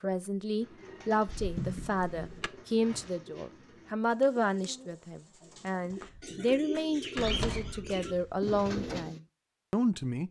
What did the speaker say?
Presently, Loveday, the father, came to the door. Her mother vanished with him, and they remained closeted together a long time. Known to me,